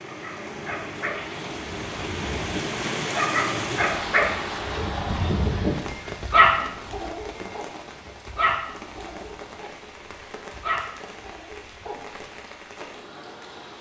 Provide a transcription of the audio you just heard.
(no speech)